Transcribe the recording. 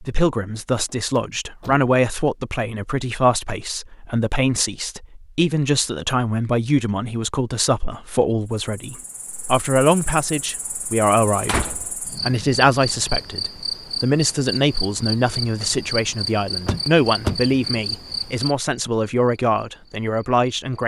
The pilgrims, thus dislodged, ran away athwart the plain at a pretty fast pace, and the pain ceased, even just at the time when by Eudemon he was called to supper, for all was ready. After a long passage, we are arrived, and it is as I suspected. The ministers at Naples know nothing of the situation of the island. No one, believe me, is more sensible of your regard than your obliged and grateful